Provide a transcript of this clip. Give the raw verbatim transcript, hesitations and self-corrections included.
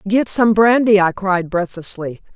"Get some brandy," I cried breathlessly.